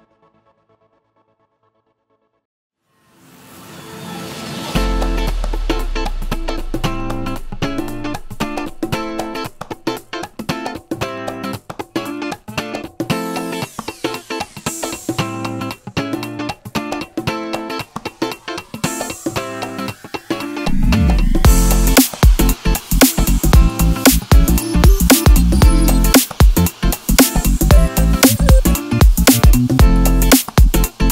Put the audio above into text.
(no speech)